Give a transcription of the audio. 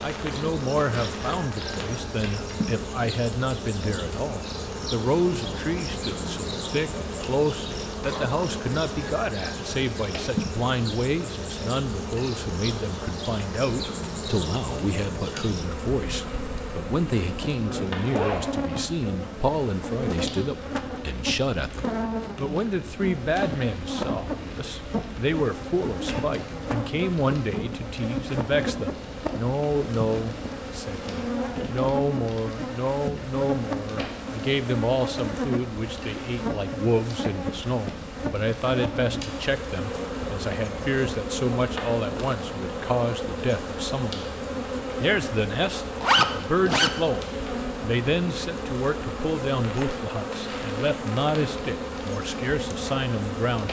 I could no more have found the place than if I had not been there at all. The rows of trees stood so thick and close that the house could not be got at, save by such blind ways as none but those who made them could find out. Till now we had but heard their voice, but when they came so near as to be seen, Paul and Friday stood up and shot at them. But when the three bad men saw this, they were full of spite, and came one day to tease and vex them. "No, no," said he, "no more, no more. I gave them all some food, which they ate like wolves in the snow, but I thought it best to check them, as I had fears that so much all at once would cause the death of some of them. There's the nest, the birds afloat." They then set to work to pull down both the huts, and left not a stick, nor scarce a sign on the ground